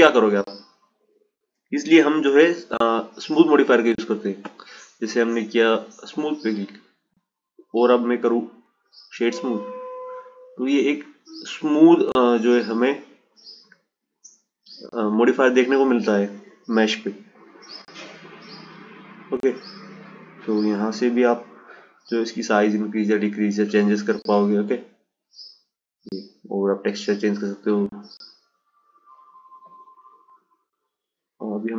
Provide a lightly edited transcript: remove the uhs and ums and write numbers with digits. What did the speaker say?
क्या करोगे आप, इसलिए हम जो है स्मूथ मॉडिफायर का यूज करते हैं। जैसे हमने किया स्मूथ पे क्लिक और अब मैं करूँ शेड स्मूथ, तो ये एक स्मूथ जो है हमें मॉडिफायर देखने को मिलता है मैश पे। ओके, तो यहाँ से भी आप जो इसकी साइज इंक्रीज या डिक्रीज या चेंजेस कर पाओगे। ओके, और आप टेक्सचर चेंज कर सकते हो। अभी हम